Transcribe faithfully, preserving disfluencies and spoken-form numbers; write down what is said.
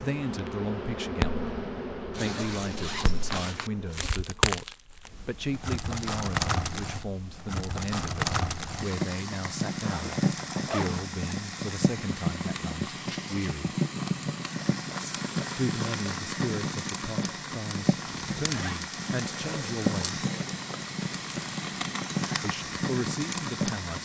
They entered the long picture gallery, faintly lighted from its large windows through the court, but chiefly from the orange which formed the northern end of it, where they now sat down, the Earl being, for the second time that night, weary. Through the money the spirit of the cock cries, "Turn ye, and change your way." For receiving the power